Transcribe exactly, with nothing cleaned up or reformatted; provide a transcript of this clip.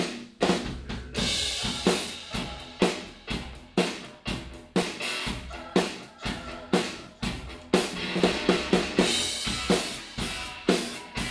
(no speech)